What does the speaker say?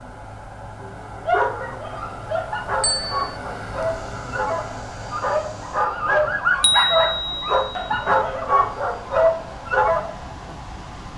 (no speech)